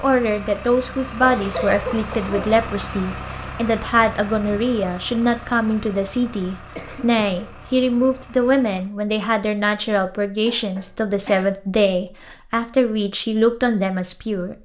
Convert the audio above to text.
ordered that those whose bodies were afflicted with leprosy, and that had a gonorrhea, should not come into the city. Nay, he removed the women when they had their natural purgations till the 7th day, after which he looked on them as pure.